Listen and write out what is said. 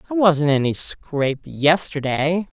There wasn't any scrape yesterday.